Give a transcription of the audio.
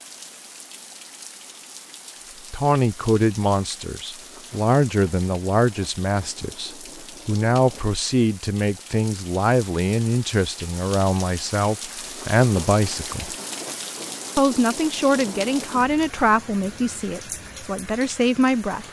Tawny-coated monsters, larger than the largest mastiffs, who now proceed to make things lively and interesting around myself and the bicycle. Suppose nothing short of getting caught in a trap will make me see it, so I'd better save my breath.